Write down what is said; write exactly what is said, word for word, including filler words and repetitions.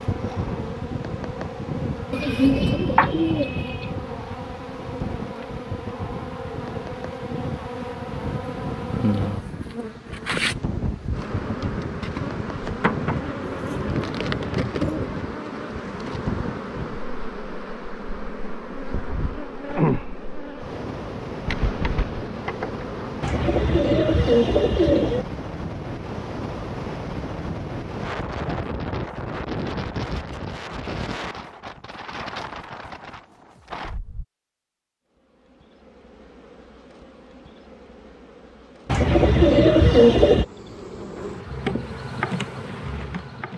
(no speech)